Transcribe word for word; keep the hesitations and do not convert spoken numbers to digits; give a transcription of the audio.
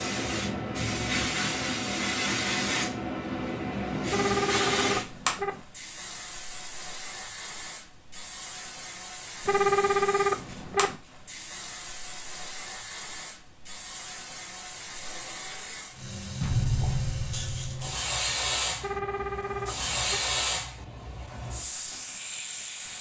(no speech)